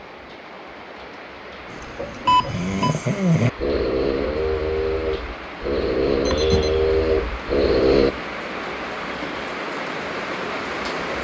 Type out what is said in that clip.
(no speech)